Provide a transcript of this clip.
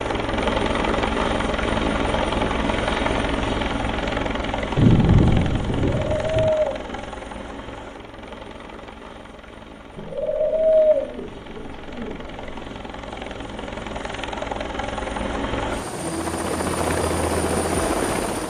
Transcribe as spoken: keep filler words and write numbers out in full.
(no speech)